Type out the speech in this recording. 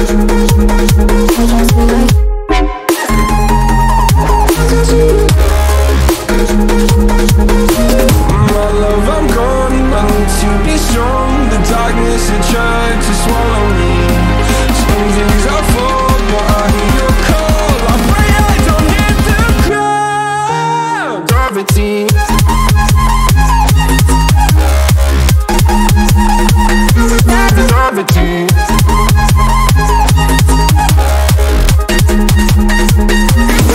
(no speech)